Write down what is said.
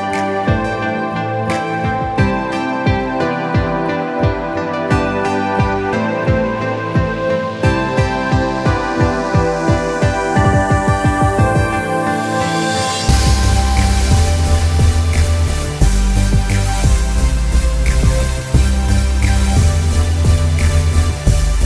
(no speech)